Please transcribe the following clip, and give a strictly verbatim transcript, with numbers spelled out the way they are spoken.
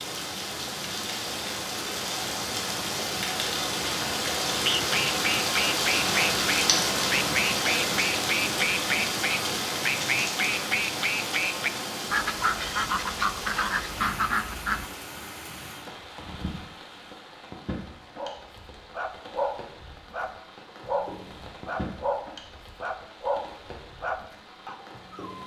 (no speech)